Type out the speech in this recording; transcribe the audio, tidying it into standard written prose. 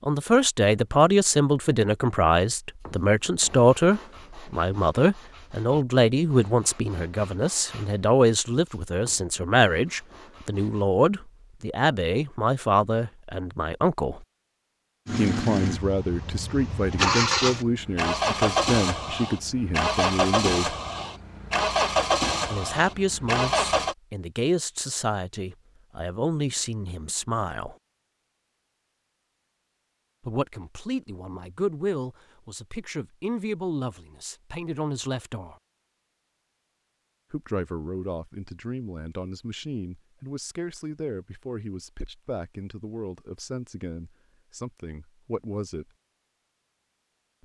On the first day, the party assembled for dinner comprised the merchant's daughter, my mother, an old lady who had once been her governess, and had always lived with her since her marriage, the new lord, the abbé, my father, and my uncle. He inclines rather to street fighting against revolutionaries because then she could see him from the window. In his happiest moments, in the gayest society, I have only seen him smile. But what completely won my goodwill was a picture of enviable loveliness painted on his left arm. Hoopdriver rode off into dreamland on his machine and was scarcely there before he was pitched back into the world of sense again. Something. What was it?